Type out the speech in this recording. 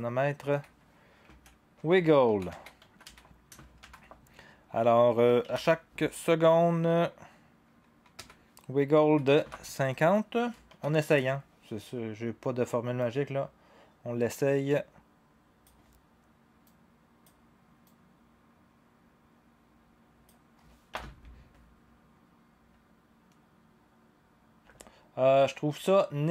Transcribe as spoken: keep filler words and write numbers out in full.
On va mettre wiggle. Alors, euh, à chaque seconde, wiggle de cinquante. On essaye, hein. Je n'ai pas de formule magique, là. On l'essaye. Euh, je trouve ça